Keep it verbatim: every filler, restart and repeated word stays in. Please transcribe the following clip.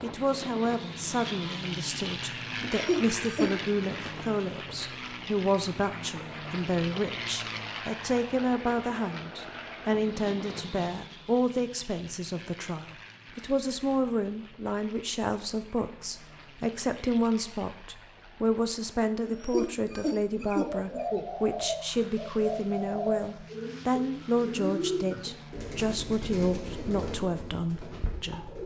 It was, however, suddenly understood that Mister Philogunac Coelebs, who was a bachelor and very rich, had taken her by the hand and intended to bear all the expenses of the trial. It was a small room lined with shelves of books, except in one spot where was suspended the portrait of Lady Barbara, which she had bequeathed him in her will. Then Lord George did just what he ought not to have done, Joe.